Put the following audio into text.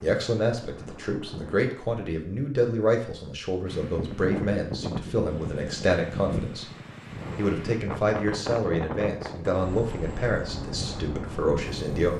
The excellent aspect of the troops and the great quantity of new deadly rifles on the shoulders of those brave men seemed to fill him with an ecstatic confidence. He would have taken 5 years' salary in advance and gone on loafing in Paris, this stupid, ferocious Indio.